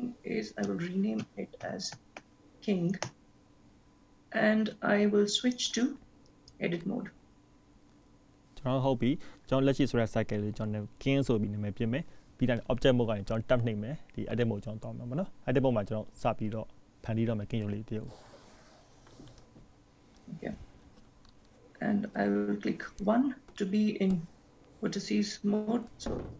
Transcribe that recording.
is I will rename it as King, and I will switch to edit mode. ကျွန်တော်ဟုတ်ပြီကျွန်တော်လက်ရှိဆိုတဲ့ cycle လေးကျွန်တော် King ဆိုပြီးနာမည်ပြင်မယ်ပြီးတော့ object mode ကနေကျွန်တော် tab နှိပ်မယ်ဒီ edit mode ကျွန်တော်တောင်းမှာပေါ့နော် edit mode မှာကျွန်တော်စပြီးတော့ဖန်တီးတော့မယ် King ရုပ်လေးတည်းကို Okay, and I will click 1 to be in vertices mode. So